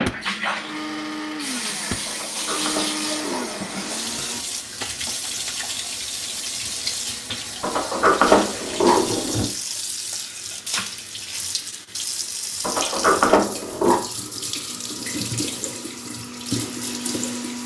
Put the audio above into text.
(no speech)